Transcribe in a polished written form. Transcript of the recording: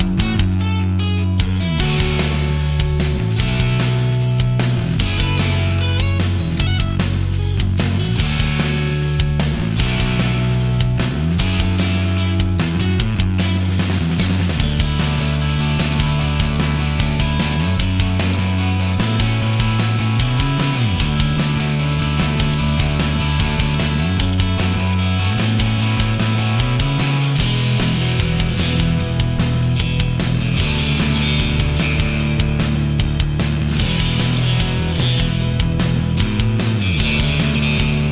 (no speech)